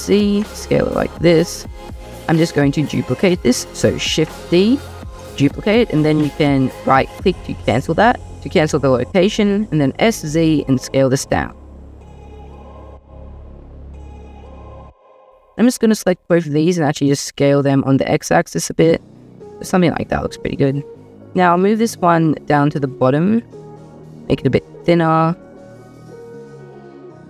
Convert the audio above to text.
C, scale it like this. I'm just going to duplicate this, so Shift D, duplicate, and then you can right click to cancel that, to cancel the location, and then SZ and scale this down. I'm just going to select both of these and actually just scale them on the x-axis a bit. Something like that looks pretty good. Now I'll move this one down to the bottom, make it a bit thinner.